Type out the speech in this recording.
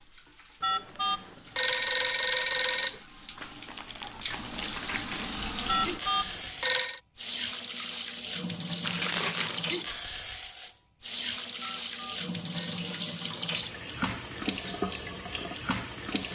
(no speech)